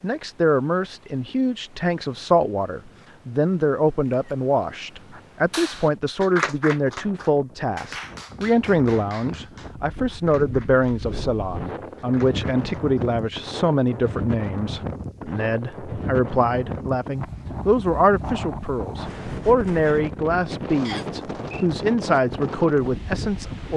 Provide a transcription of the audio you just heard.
Next, they're immersed in huge tanks of salt water. Then they're opened up and washed. At this point, the sorters begin their twofold task. Re-entering the lounge, I first noted the bearings of Ceylon, on which antiquity lavished so many different names. Lead, I replied, laughing. Those were artificial pearls, ordinary glass beads, whose insides were coated with essence of